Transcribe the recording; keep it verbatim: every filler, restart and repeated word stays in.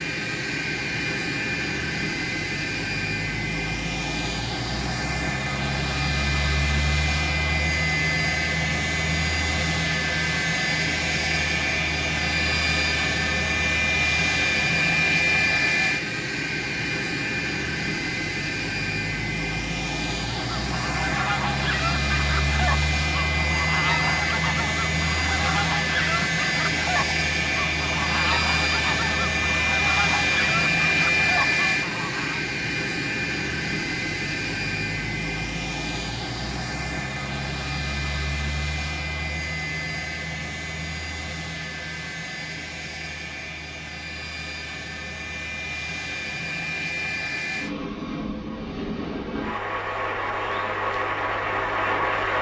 (no speech)